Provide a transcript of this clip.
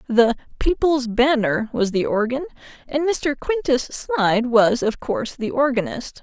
The People's Banner was the organ, and Mr. Quintus Slide was, of course, the organist.